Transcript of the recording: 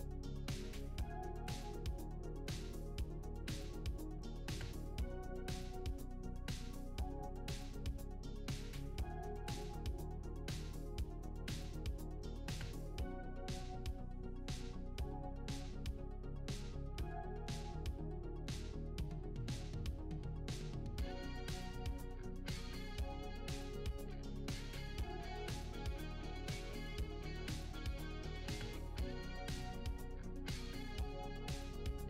(no speech)